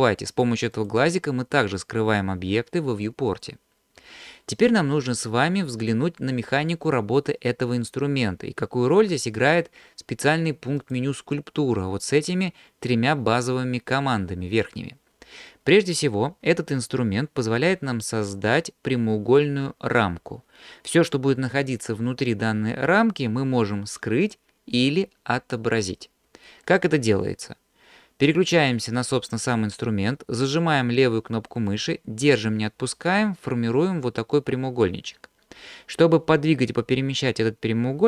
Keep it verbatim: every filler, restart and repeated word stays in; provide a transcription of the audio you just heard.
Давайте, с помощью этого глазика мы также скрываем объекты во вьюпорте. Теперь нам нужно с вами взглянуть на механику работы этого инструмента и какую роль здесь играет специальный пункт меню «Скульптура» вот с этими тремя базовыми командами верхними. Прежде всего, этот инструмент позволяет нам создать прямоугольную рамку. Все, что будет находиться внутри данной рамки, мы можем скрыть или отобразить. Как это делается? Переключаемся на, собственно, сам инструмент, зажимаем левую кнопку мыши, держим, не отпускаем, формируем вот такой прямоугольничек. Чтобы подвигать и поперемещать этот прямоугольник,